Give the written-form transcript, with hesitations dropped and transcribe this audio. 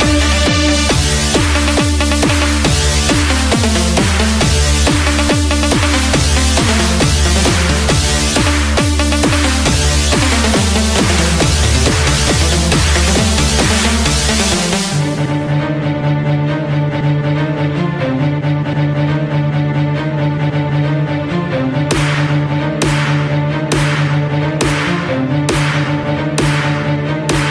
(no speech)